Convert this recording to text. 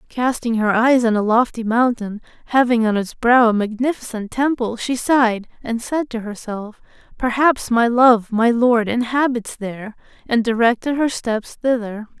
Casting her eyes on a lofty mountain, having on its brow a magnificent temple, she sighed, and said to herself, "Perhaps my love, my lord, inhabits there," and directed her steps thither.